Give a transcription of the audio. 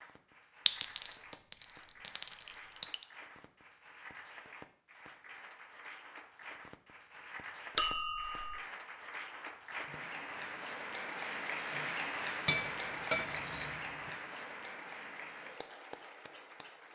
(no speech)